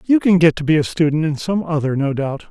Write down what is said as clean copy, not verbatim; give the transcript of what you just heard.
You can get to be a student in some other, no doubt.